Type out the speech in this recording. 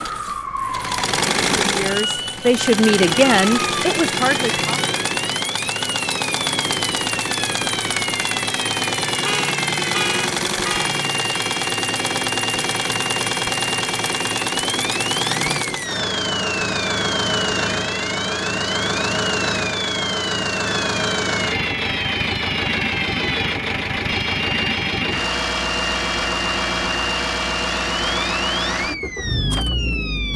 They should meet again. It was hardly possible.